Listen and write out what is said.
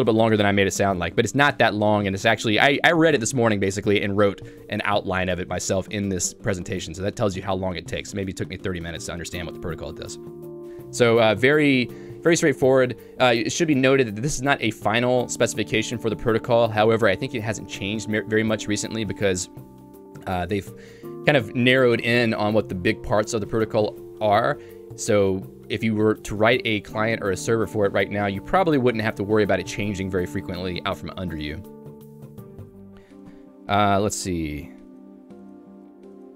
bit longer than I made it sound like, but it's not that long, and it's actually, I read it this morning basically and wrote an outline of it myself in this presentation, so that tells you how long it takes. Maybe it took me 30 minutes to understand what the protocol does. So very straightforward. It should be noted that this is not a final specification for the protocol. However, I think it hasn't changed very much recently because they've kind of narrowed in on what the big parts of the protocol are. So if you were to write a client or a server for it right now, you probably wouldn't have to worry about it changing very frequently out from under you. Let's see.